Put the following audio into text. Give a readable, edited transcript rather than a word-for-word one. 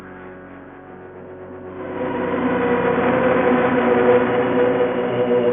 (no speech)